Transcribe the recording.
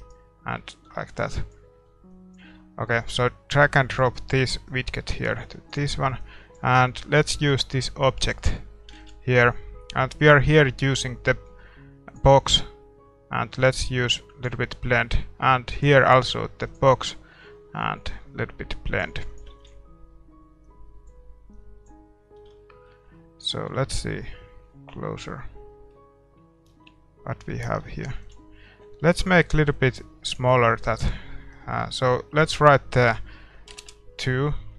and like that. Okay, so drag and drop this widget here to this one, and let's use this object here, and we are here using the box, and let's use a little bit blend, and here also the box and a little bit blend. So let's see closer what we have here. Let's make a little bit smaller that. So let's write the 2